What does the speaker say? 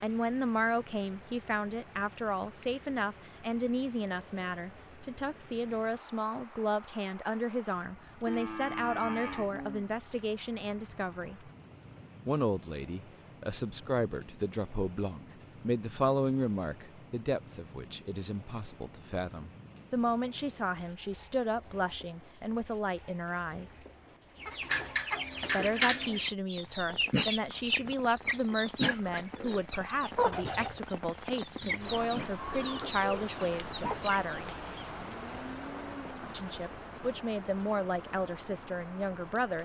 And when the morrow came, he found it, after all, safe enough and an easy enough matter to tuck Theodora's small, gloved hand under his arm when they set out on their tour of investigation and discovery. One old lady, a subscriber to the Drapeau Blanc, made the following remark, the depth of which it is impossible to fathom. The moment she saw him, she stood up blushing and with a light in her eyes. Better that he should amuse her than that she should be left to the mercy of men who would perhaps have the execrable taste to spoil her pretty childish ways with flattery. Which made them more like elder sister and younger brother